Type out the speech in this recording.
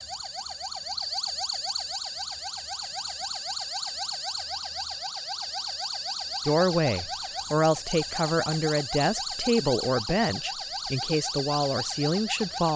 Doorway, or else take cover under a desk, table, or bench in case the wall or ceiling should fall.